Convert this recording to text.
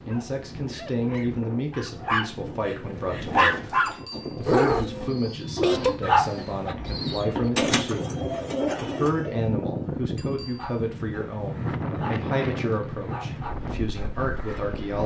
Insects can sting, and even the meekest of beasts will fight when brought to bay. A bird whose plumage is soft to deck sunbonnet can fly from its pursuit. A furred animal whose coat you covet for your own can hide at your approach, fusing art with archaeology.